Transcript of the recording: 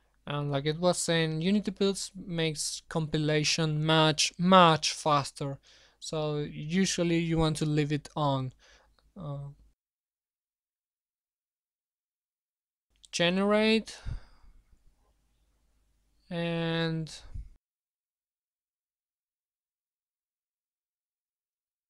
And like it was saying, Unity builds makes compilation much faster. So usually you want to leave it on. Generate, and